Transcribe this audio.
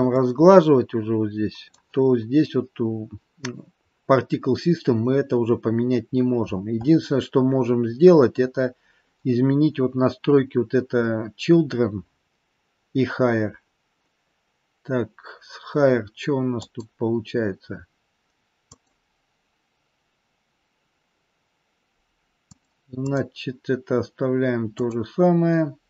разглаживать уже вот здесь, то здесь вот Particle System мы это уже поменять не можем. Единственное, что можем сделать, это изменить вот настройки вот это Children и Higher. Так, с Higher что у нас тут получается? Значит, это оставляем то же самое.